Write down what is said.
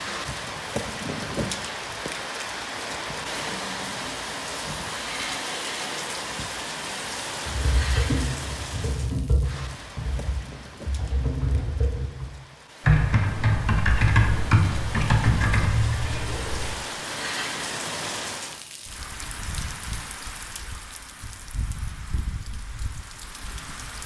(no speech)